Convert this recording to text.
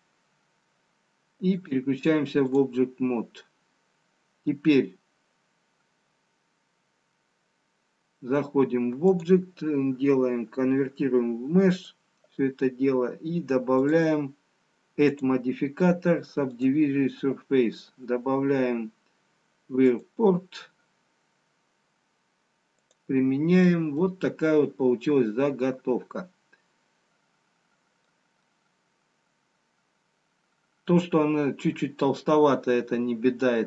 И переключаемся в Object Mode. Теперь заходим в Object, делаем, конвертируем в Mesh все это дело и добавляем Add модификатор Subdivision Surface. Добавляем Viewport. Применяем. Вот такая вот получилась заготовка. То, что она чуть-чуть толстовата, это не беда.